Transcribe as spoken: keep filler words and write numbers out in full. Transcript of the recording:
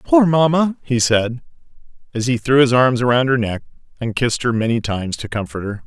"Poor Mama," he said, as he threw his arms around her neck and kissed her many times to comfort her.